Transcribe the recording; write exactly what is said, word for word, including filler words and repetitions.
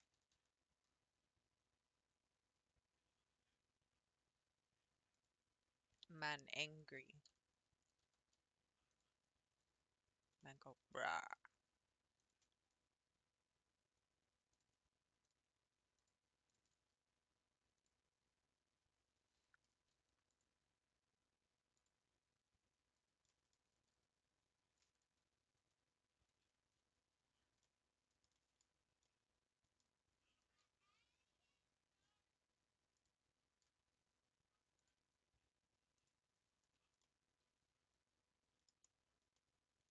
Man angry. Man go brah.